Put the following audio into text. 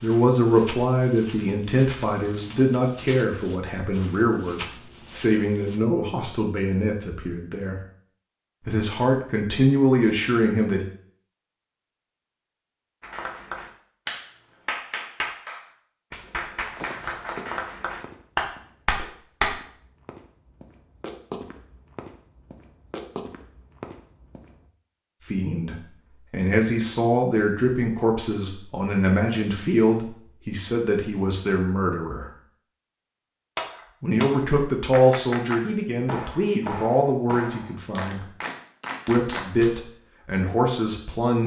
There was a reply that the intent fighters did not care for what happened rearward, saving that no hostile bayonets appeared there, and his heart continually assuring him that fiend. And as he saw their dripping corpses on an imagined field, he said that he was their murderer. When he overtook the tall soldier, he began to plead with all the words he could find. Whips bit, and horses plunged